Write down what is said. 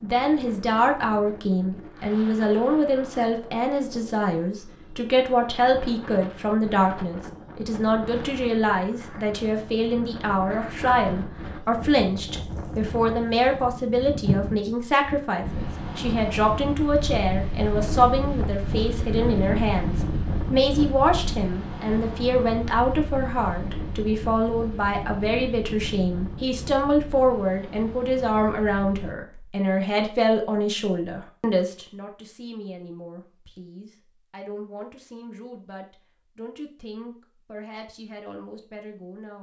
Then his dark hour came, and he was alone with himself and his desires to get what help he could from the darkness. It is not good to realize that you have failed in the hour of trial, or flinched before the mere possibility of making sacrifices. She had dropped into a chair and was sobbing with her face hidden in her hands. Maisie watched him, and the fear went out of her heart, to be followed by a very bitter shame. He stumbled forward and put his arm around her, and her head fell on his shoulder. "Not to see me any more, please. I don't want to seem rude, but don't you think perhaps you had almost better go now?"